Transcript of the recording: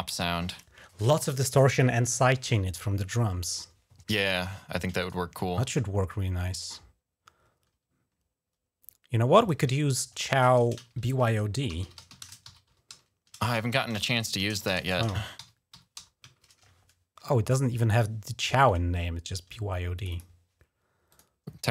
sound. Lots of distortion and sidechain it from the drums. Yeah, I think that would work cool. That should work really nice. You know what? We could use Chow BYOD. I haven't gotten a chance to use that yet. Oh, it doesn't even have the Chow in the name. It's just BYOD.